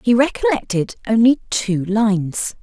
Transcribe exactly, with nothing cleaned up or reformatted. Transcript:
He recollected only two lines.